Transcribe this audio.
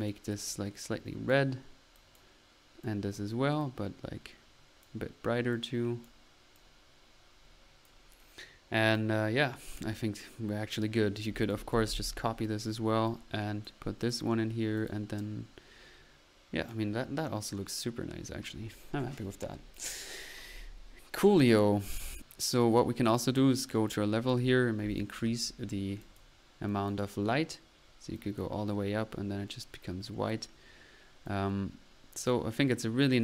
make this like slightly red, and this as well, but like a bit brighter too. And yeah, I think we're actually good. You could of course just copy this as well and put this one in here, and then yeah, I mean that also looks super nice actually. I'm happy with that. Coolio. So what we can also do is go to a level here and maybe increase the amount of light. So you could go all the way up and then it just becomes white. So I think it's a really